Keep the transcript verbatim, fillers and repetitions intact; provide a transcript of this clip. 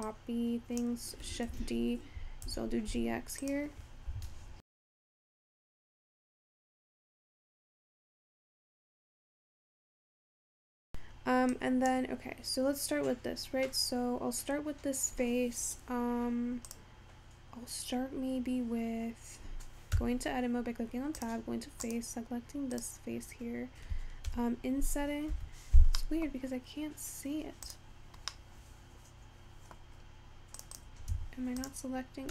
copy things, Shift D. So I'll do G X here. Um, and then, okay, so let's start with this, right? So I'll start with this face. Um, I'll start maybe with going to edit mode by clicking on tab, going to face, selecting this face here. Um, in setting, it's weird because I can't see it. Am I not selecting?